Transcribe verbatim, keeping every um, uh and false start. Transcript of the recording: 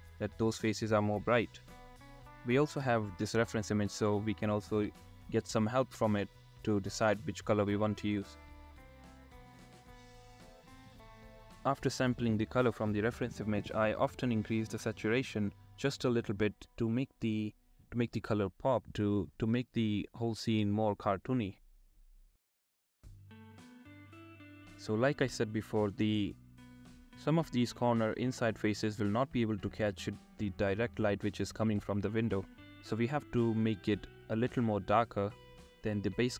that those faces are more bright. We also have this reference image, so we can also get some help from it to decide which color we want to use. After sampling the color from the reference image, I often increase the saturation just a little bit to make the to make the color pop, to to make the whole scene more cartoony. So like I said before, the some of these corner inside faces will not be able to catch the direct light which is coming from the window. So we have to make it a little more darker than the base